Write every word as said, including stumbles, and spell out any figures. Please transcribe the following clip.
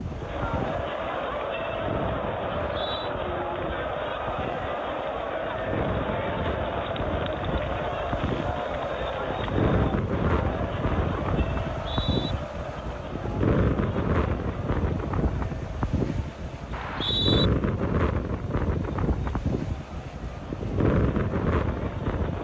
(no speech)